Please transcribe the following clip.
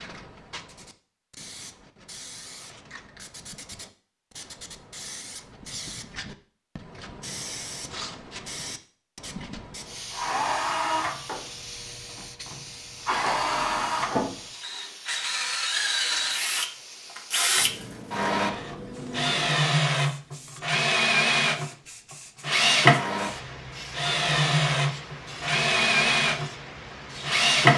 (no speech)